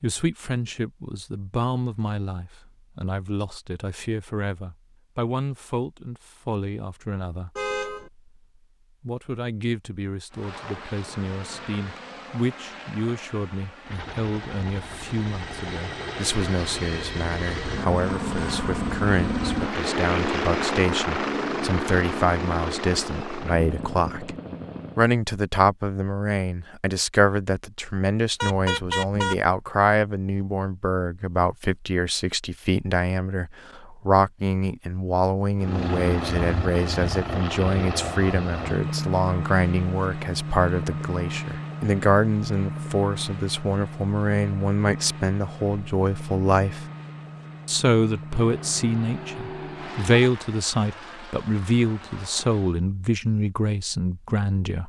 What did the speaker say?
Your sweet friendship was the balm of my life, and I've lost it, I fear, forever, by one fault and folly after another. What would I give to be restored to the place in your esteem, which, you assured me, I held only a few months ago? This was no serious matter, however, for the swift current swept us down to Buck Station, some 35 miles distant, by 8 o'clock. Running to the top of the moraine, I discovered that the tremendous noise was only the outcry of a newborn berg about 50 or 60 feet in diameter, rocking and wallowing in the waves it had raised as if enjoying its freedom after its long grinding work as part of the glacier. In the gardens and the forests of this wonderful moraine, one might spend a whole joyful life. So that poets see nature, veiled to the sight, but revealed to the soul in visionary grace and grandeur.